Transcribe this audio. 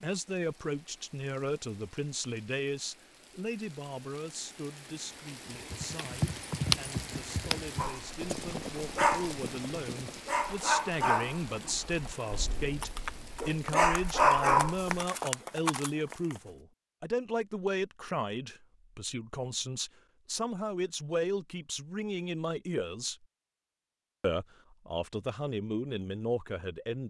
As they approached nearer to the princely dais, Lady Barbara stood discreetly aside, and the stolid-faced infant walked forward alone, with staggering but steadfast gait, encouraged by a murmur of elderly approval. "I don't like the way it cried," pursued Constance. "Somehow its wail keeps ringing in my ears." After the honeymoon in Minorca had ended,